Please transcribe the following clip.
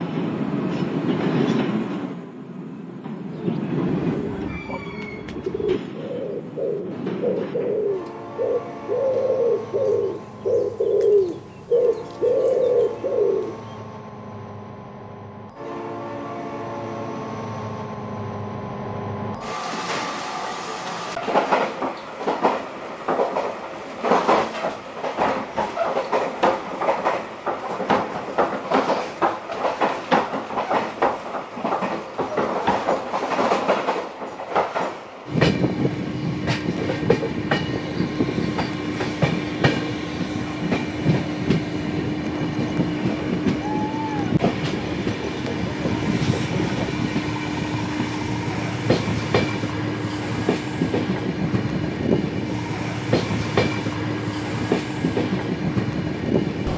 (no speech)